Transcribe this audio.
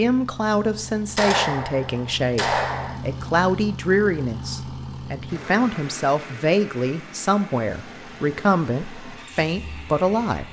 dim cloud of sensation taking shape, a cloudy dreariness, and he found himself vaguely somewhere, recumbent, faint but alive.